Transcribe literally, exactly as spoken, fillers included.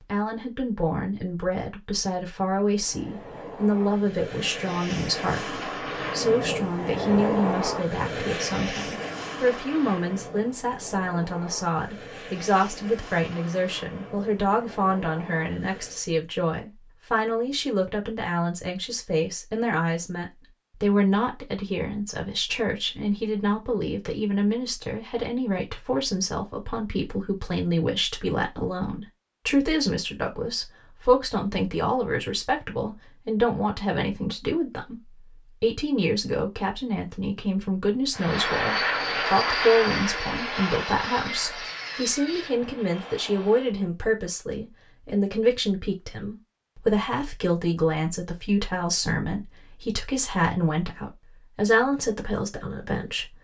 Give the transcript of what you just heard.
Allen had been born and bred beside a far away sea, and the love of it was strong in his heart, so strong that he knew he must go back to it some time. For a few moments Lynn sat silent on the sod, exhausted with fright and exertion, while her dog fawned on her in an ecstasy of joy. Finally she looked up into Allen's anxious face, and their eyes met. They were not adherents of his church, and he did not believe that even a minister had any right to force himself upon people who plainly wished to be let alone. "Truth is, Mister Douglas, folks don't think the Olivers respectable, and don't want to have anything to do with them. Eighteen years ago Captain Anthony came from goodness knows where, fought the Four Winds Point, and built that house." He soon became convinced that she avoided him purposely, and the conviction piqued him. With a half-guilty glance at the futile sermon, he took his hat and went out. As Allen set the pails down on a bench,